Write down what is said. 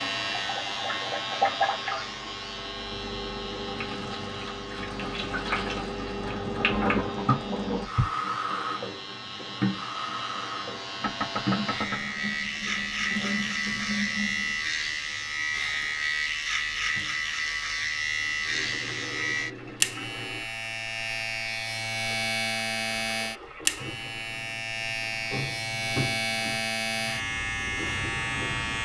(no speech)